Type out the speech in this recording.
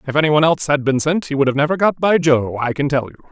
If anyone else had been sent, he would have never got by Joe, I can tell you.